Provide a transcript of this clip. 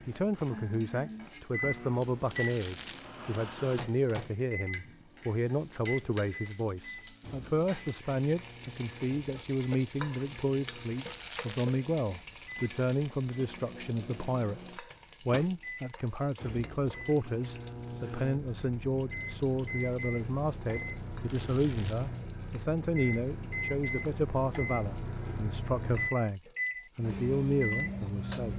He turned from Cahusac to address the mob of buccaneers, who had surged nearer to hear him, for he had not troubled to raise his voice. At first the Spaniard had conceived that she was meeting the victorious fleet of Don Miguel, returning from the destruction of the pirates. When, at comparatively close quarters, the pennant of St. George soared to the Arabella's masthead to disillusion her, the Santo Nino chose the better part of valour and struck her flag, and a deal nearer than was safe.